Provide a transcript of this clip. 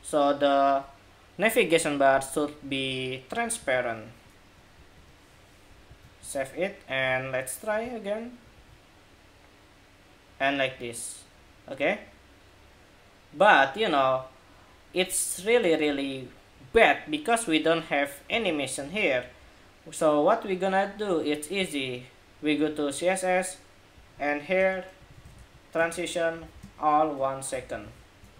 So the navigation bar should be transparent. Save it and let's try again. And like this. Okay. But you know, it's really bad because we don't have animation here. So what we're gonna do, it's easy. We go to CSS and here transition all 1 second.